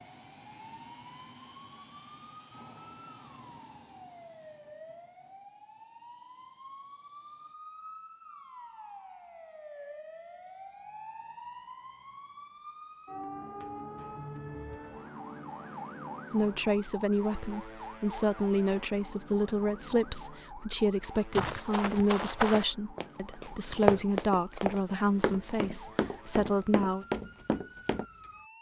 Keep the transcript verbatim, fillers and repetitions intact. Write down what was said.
No trace of any weapon, and certainly no trace of the little red slips which she had expected to find in Milbur's possession, disclosing a dark and rather handsome face, settled now